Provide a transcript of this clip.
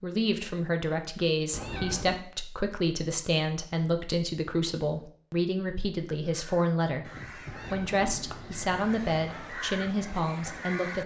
Relieved from her direct gaze, he stepped quickly to the stand and looked into the crucible, reading repeatedly his foreign letter. When dressed, he sat on the bed, chin in his palms, and looked at